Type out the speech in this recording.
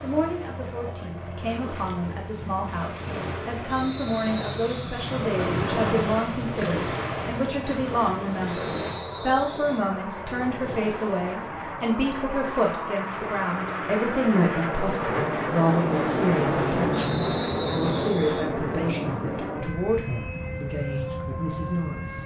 The morning of the 14th came upon them at the Small House, as comes the morning of those special days which have been long considered, and which are to be long remembered. Belle for a moment turned her face away, and beat with her foot against the ground. Everything might be possible rather than serious attachment, or serious approbation of it, toward her, engaged with Mrs. Norris.